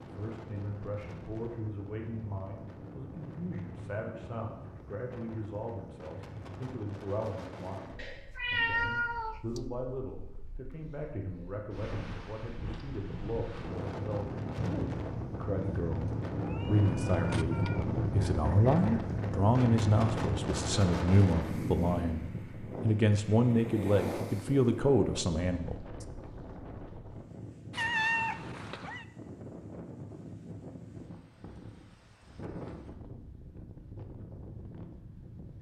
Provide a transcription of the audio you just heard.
First came an impression of poor to his awakening mind was a confusion of savage sounds which gradually resolved themselves into his growling whine. And then, little by little, there came back to him the recollection of what had preceded the blow. Cried the girl, breathing silently. Is it our lion? Strong in his nostrils was the scent of Numa, the lion, and against one naked leg he could feel the coat of some animal.